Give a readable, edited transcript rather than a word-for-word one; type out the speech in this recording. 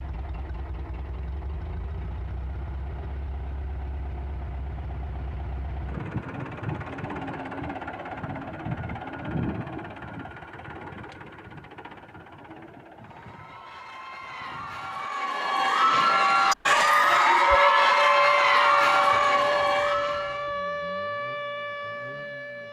(no speech)